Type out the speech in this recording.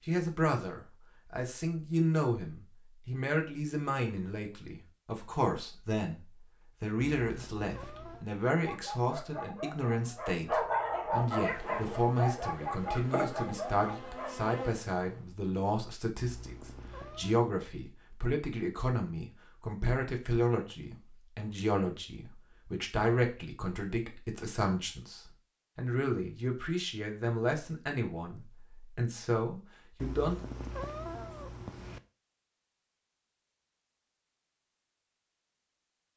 He has a brother. I think you know him. He married Lise Meinen lately." Of course, then, the reader is left in a very exhausted and ignorant state. And yet the former history continues to be studied side by side with the laws of statistics, geography, political economy, comparative philology, and geology, which directly contradict its assumptions. And really you appreciate them less than anyone, and so you don't